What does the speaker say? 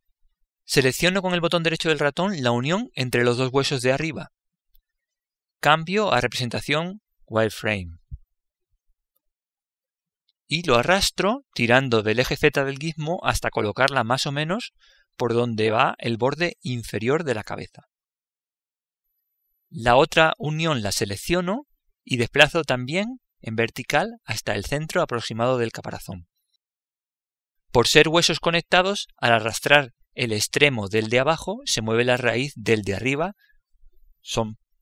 Selecciono con el botón derecho del ratón la unión entre los dos huesos de arriba. Cambio a representación wireframe. Y lo arrastro tirando del eje Z del gizmo hasta colocarla más o menos por donde va el borde inferior de la cabeza. La otra unión la selecciono y desplazo también en vertical hasta el centro aproximado del caparazón. Por ser huesos conectados, al arrastrar el extremo del de abajo se mueve la raíz del de arriba. Son